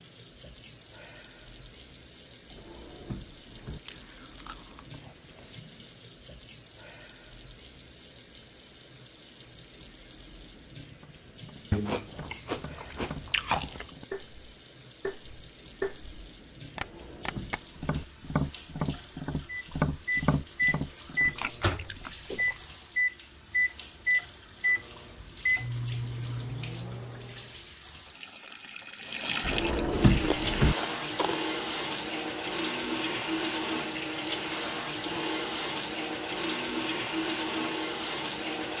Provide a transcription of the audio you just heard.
(no speech)